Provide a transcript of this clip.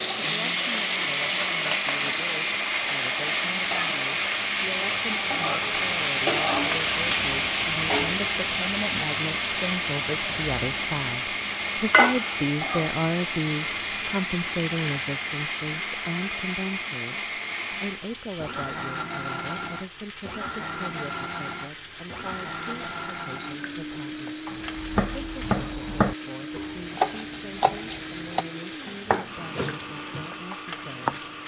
The permanent magnet springs over to the other side. Besides these, there are the compensating resistances and condensers. In April of that year, however, Edison took up the study of the subject and filed 2 applications for patent. The first was therefore between 2 stations and where an intermediate value is not necessary.